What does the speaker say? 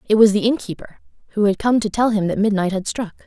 It was the innkeeper, who had come to tell him that midnight had struck.